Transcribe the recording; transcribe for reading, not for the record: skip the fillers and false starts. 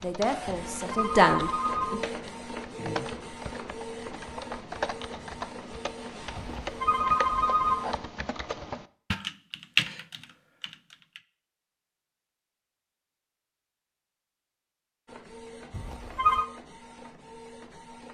They therefore settled down.